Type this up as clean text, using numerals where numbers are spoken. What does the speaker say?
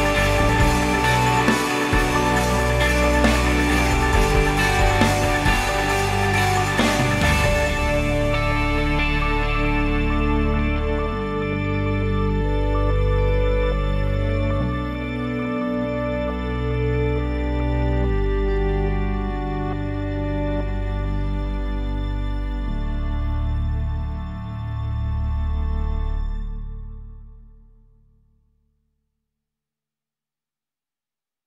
(no speech)